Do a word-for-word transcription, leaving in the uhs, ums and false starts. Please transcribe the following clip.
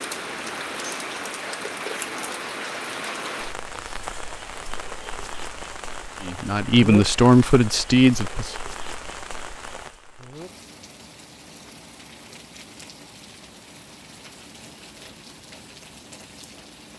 Not even the storm-footed steeds of Pacific.